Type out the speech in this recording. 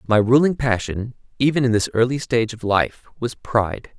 My ruling passion, even in this early stage of life, was pride.